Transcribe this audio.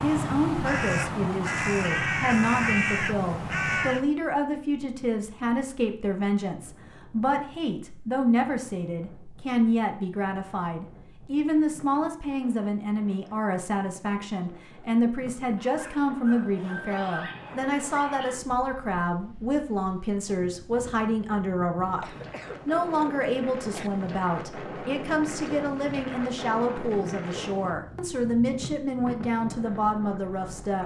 His own purpose, it is true, had not been fulfilled. The leader of the fugitives had escaped their vengeance. But hate, though never sated, can yet be gratified. Even the smallest pangs of an enemy are a satisfaction, and the priest had just come from the grieving Pharaoh. Then I saw that a smaller crab, with long pincers, was hiding under a rock. No longer able to swim about, it comes to get a living in the shallow pools of the shore. The midshipman went down to the bottom of the rough step.